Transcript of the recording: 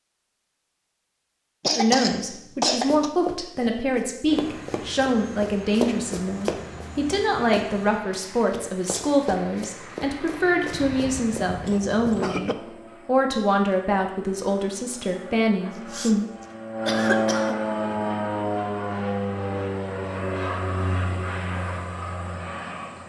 Her nose, which was more hooked than a parrot's beak, shone like a danger signal. He did not like the rougher sports of his schoolfellows, and preferred to amuse himself in his own way, or to wander about with his older sister, Fanny, whom